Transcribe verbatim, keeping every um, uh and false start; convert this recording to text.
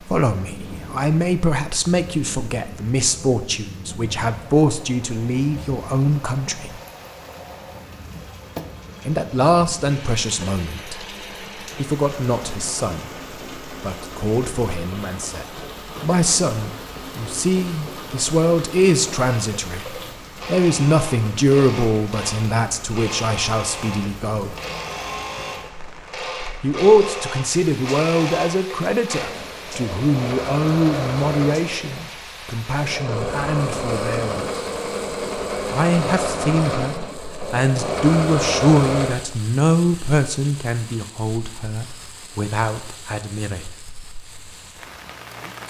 Follow me. I may perhaps make you forget the misfortunes which have forced you to leave your own country. In that last and precious moment, he forgot not his son, but called for him and said, My son, you see, this world is transitory. There is nothing durable but in that to which I shall speedily go. You ought to consider the world as a creditor, to whom you owe moderation, compassion, and forbearance. I have seen her, and do assure you that no person can behold her without admiration.